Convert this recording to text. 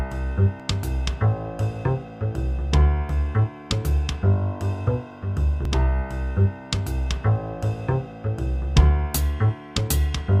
(no speech)